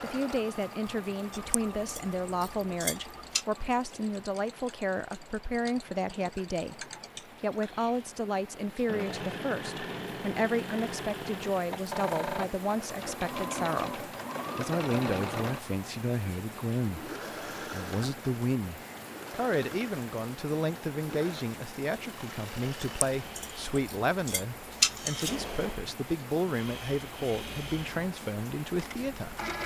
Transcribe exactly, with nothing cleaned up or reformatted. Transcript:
The few days that intervened between this and their lawful marriage were passed in the delightful care of preparing for that happy day, yet with all its delights inferior to the first, when every unexpected joy was doubled by the once expected sorrow. As I leaned over, I fancied I heard a groan. Or was it the wind? Curry had even gone to the length of engaging a theatrical company to play Sweet Lavender, and for this purpose the big ballroom at Haver Court had been transformed into a theatre.